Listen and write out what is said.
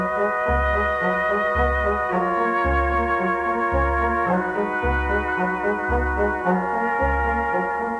(no speech)